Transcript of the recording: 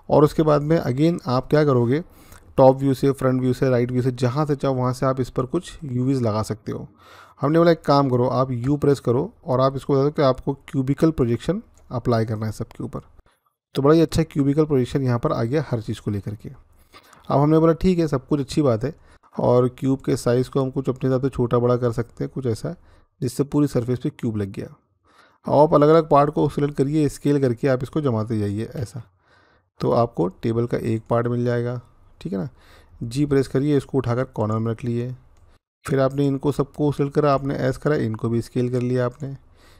और उसके बाद में अगेन आप क्या करोगे, टॉप व्यू से, फ्रंट व्यू से, राइट व्यू से, जहाँ से चाहो वहाँ से आप इस पर कुछ यूवीज़ लगा सकते हो। हमने बोला एक काम करो, आप यू प्रेस करो और आप इसको बता दो कि आपको क्यूबिकल प्रोजेक्शन अप्लाई करना है सबके ऊपर। तो बड़ा ही अच्छा क्यूबिकल प्रोजेक्शन यहाँ पर आ गया हर चीज़ को लेकर के। अब हमने बोला ठीक है, सब कुछ अच्छी बात है, और क्यूब के साइज़ को हम कुछ अपने हिसाब से छोटा बड़ा कर सकते हैं, कुछ ऐसा जिससे पूरी सरफेस पे क्यूब लग गया। अब आप अलग अलग पार्ट को सिलेक्ट करिए, स्केल करके आप इसको जमाते जाइए ऐसा, तो आपको टेबल का एक पार्ट मिल जाएगा, ठीक है ना। जी प्रेस करिए, इसको उठाकर कॉर्नर में रख लिए। फिर आपने इनको सबको सिलेक्ट करा, आपने ऐस करा, इनको भी स्केल कर लिया आपने।